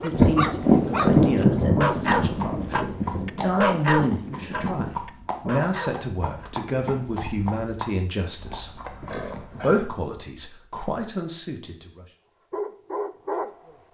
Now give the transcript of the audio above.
It seems to be a good idea, said Mrs. Washclough, and I am willing you should try. We now set to work to govern with humanity and justice, both qualities quite unsuited to Russia.